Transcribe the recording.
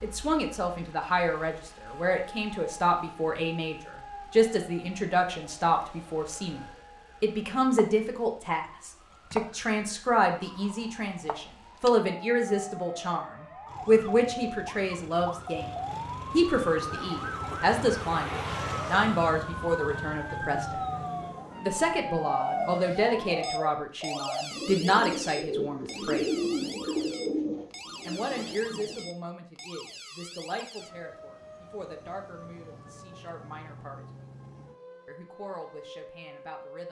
It swung itself into the higher register, where it came to a stop before A major, just as the introduction stopped before C major. It becomes a difficult task to transcribe the easy transition, full of an irresistible charm, with which he portrays love's game. He prefers the E, as does Kleinman, 9 bars before the return of the Preston. The second ballade, although dedicated to Robert Schumann, did not excite his warmest praise. And what an irresistible moment it is, this delightful territory, before the darker mood of the C-sharp minor part, who quarreled with Chopin about the rhythm